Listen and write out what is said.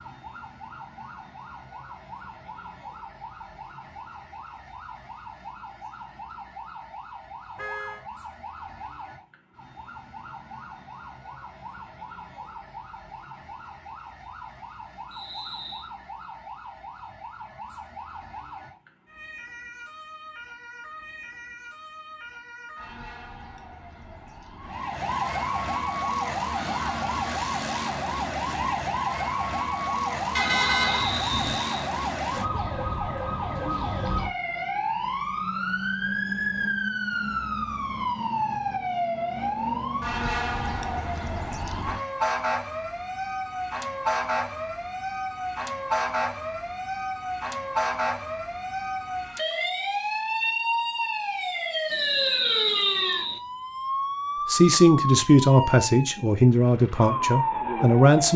Ceasing to dispute our passage or hinder our departure, and a ransom